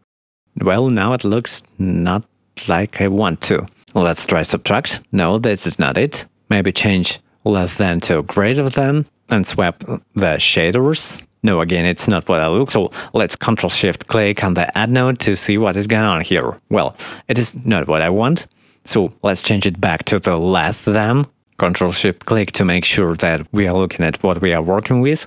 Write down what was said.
Well, now it looks not like I want to. Let's try subtract. No, this is not it. Maybe change less than to greater than and swap the shaders. No, again, it's not what I look. So let's Ctrl-Shift-click on the Add node to see what is going on here. Well, it is not what I want. So let's change it back to the less than. Ctrl-Shift-click to make sure that we are looking at what we are working with.